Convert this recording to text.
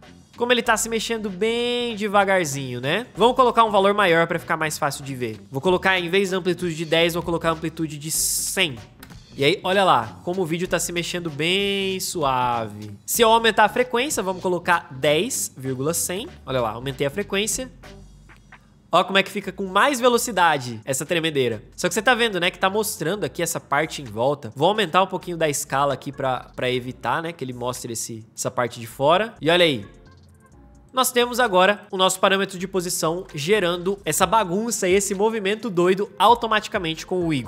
Como ele tá se mexendo bem devagarzinho, né? Vamos colocar um valor maior pra ficar mais fácil de ver. Vou colocar, em vez da amplitude de 10, vou colocar a amplitude de 100. E aí, olha lá, como o vídeo tá se mexendo bem suave. Se eu aumentar a frequência, vamos colocar 10,100. Olha lá, aumentei a frequência. Ó como é que fica com mais velocidade essa tremedeira. Só que você tá vendo, né, que tá mostrando aqui essa parte em volta. Vou aumentar um pouquinho da escala aqui pra evitar, né, que ele mostre essa parte de fora. E olha aí. Nós temos agora o nosso parâmetro de posição gerando essa bagunça e esse movimento doido automaticamente com o Wiggle.